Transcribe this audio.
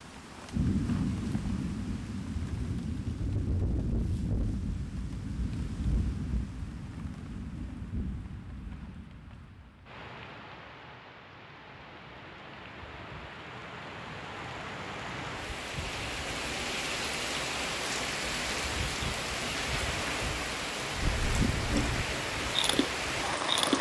(no speech)